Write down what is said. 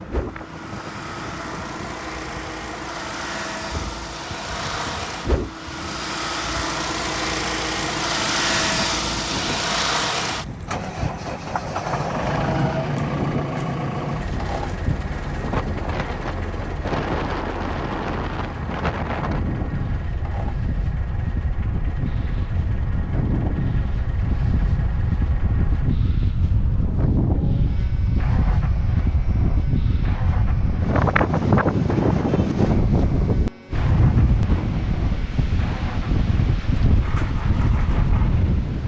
(no speech)